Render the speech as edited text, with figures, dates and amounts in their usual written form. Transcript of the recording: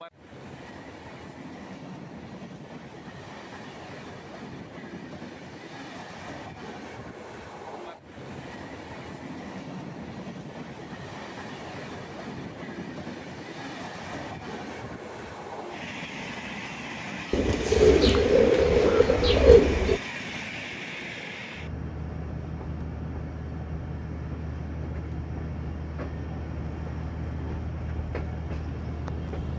(no speech)